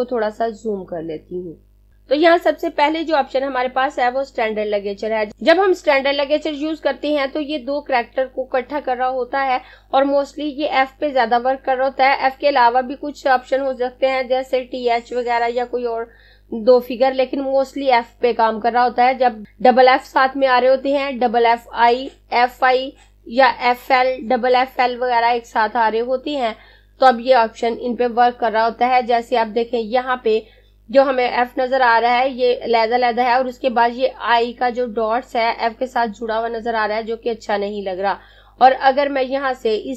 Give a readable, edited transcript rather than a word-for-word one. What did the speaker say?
तो थोड़ा सा जूम कर लेती हूँ। तो यहाँ सबसे पहले जो ऑप्शन हमारे पास है वो स्टैंडर्ड लिगेचर है। जब हम स्टैंडर्ड लिगेचर यूज करते हैं तो ये 2 कैरेक्टर को इकट्ठा कर रहा होता है और मोस्टली ये एफ पे ज्यादा वर्क कर रहा होता है। एफ के अलावा भी कुछ ऑप्शन हो सकते हैं जैसे TH वगैरह या कोई और 2 फिगर, लेकिन मोस्टली एफ पे काम कर रहा होता है। जब डबल एफ साथ में आ रहे होते हैं, FFI, FI या FL, FFL वगैरह एक साथ आ रहे होते हैं, तो अब ये ऑप्शन इन पे वर्क कर रहा होता है। जैसे आप देखें यहाँ पे जो हमें एफ नजर आ रहा है ये अलग-अलग है और उसके बाद ये आई का जो डॉट्स है एफ के साथ जुड़ा हुआ नजर आ रहा है, जो कि अच्छा नहीं लग रहा। और अगर मैं यहाँ से इस